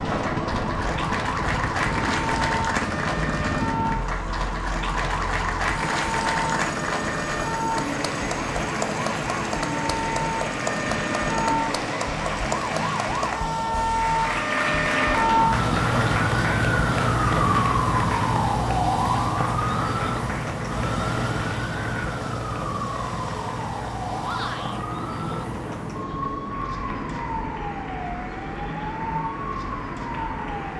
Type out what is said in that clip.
(no speech)